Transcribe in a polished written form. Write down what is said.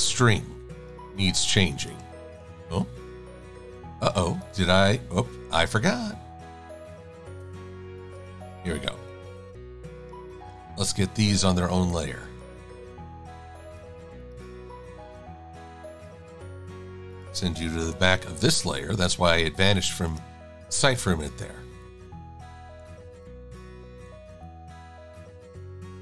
string needs changing. Oh. Uh-oh. Did I? Oh, I forgot. Here we go. Let's get these on their own layer. Send you to the back of this layer. That's why it vanished from sight for a minute there.